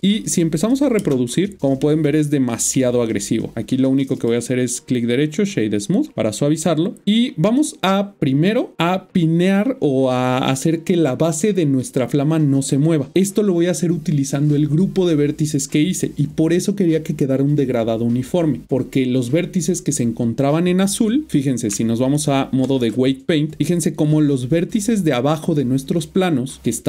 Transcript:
Y si empezamos a reproducir, como pueden ver, es demasiado agresivo. Aquí lo único que voy a hacer es clic derecho, Shade Smooth, para suavizarlo. Y vamos a primero a pinear o a hacer que la base de nuestra flama no se mueva. Esto lo voy a hacer utilizando el grupo de vértices que hice, y por eso quería que quedara un degradado uniforme, porque los vértices que se encontraban en azul, fíjense, si nos vamos a modo de Wake Paint, fíjense cómo los vértices de abajo de nuestros planos, que están